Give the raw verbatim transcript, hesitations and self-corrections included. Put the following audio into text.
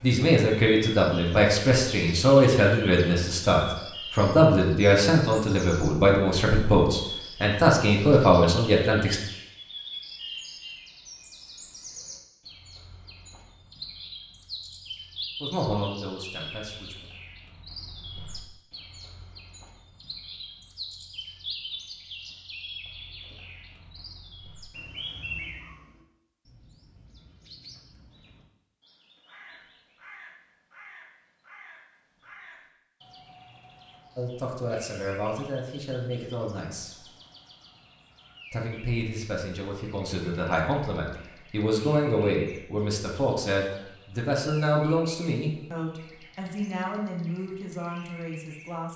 These males are carried to Dublin by express trains always held in readiness to start. From Dublin, they are sent on to Liverpool by the most rapid boats, and thus gain twelve hours on the Atlantic. It was not one of those tempests which... I'll talk to Alexander about it, and he shall make it all nice. Having paid his passenger what he considered a high compliment, he was going away, where Mister Fogg said, "The vessel now belongs to me." And he now and then moved his arm to raise his glass